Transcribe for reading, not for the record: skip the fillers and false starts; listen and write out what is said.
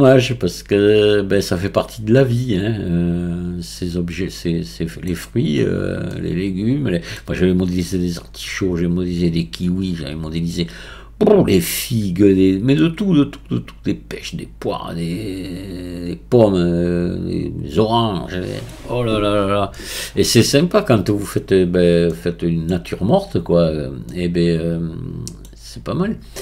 dommage parce que ça fait partie de la vie, hein. Ces objets, les fruits, les légumes. Moi j'avais modélisé des artichauts, j'avais modélisé des kiwis, j'avais modélisé les figues, mais de tout, des pêches, des poires, des pommes, des oranges. Oh là là là là. Et c'est sympa quand vous faites une nature morte, quoi. Et c'est pas mal.